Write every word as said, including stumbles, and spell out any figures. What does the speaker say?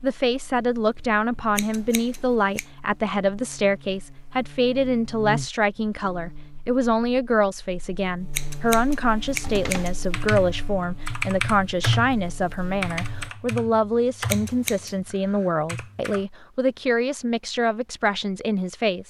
The face that had looked down upon him beneath the light at the head of the staircase had faded into less striking color. It was only a girl's face again. Her unconscious stateliness of girlish form and the conscious shyness of her manner were the loveliest inconsistency in the world. With a curious mixture of expressions in his face,